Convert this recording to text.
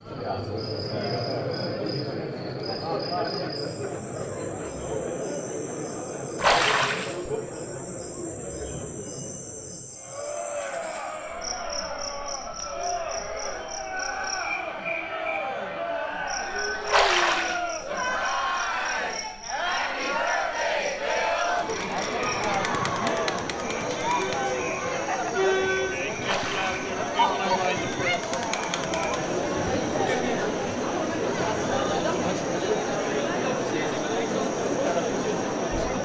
(no speech)